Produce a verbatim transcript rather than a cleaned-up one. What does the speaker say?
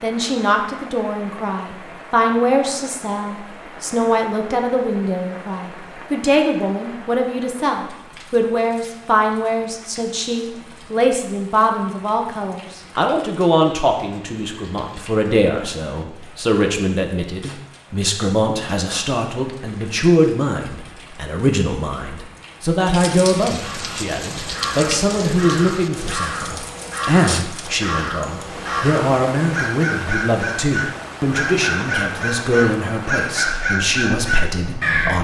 Then she knocked at the door and cried, "Fine wares to sell." Snow White looked out of the window and cried, "Good day, good woman, what have you to sell?" "Good wares, fine wares," said she, "laces and bottoms of all colors." "I want to go on talking to Miss Grammont for a day or so," Sir Richmond admitted. "Miss Grammont has a startled and matured mind, an original mind, so that I go about," she added, "like someone who is looking for something. And," she went on, "there are American women who love it too. When tradition kept this girl in her place, when she was petted,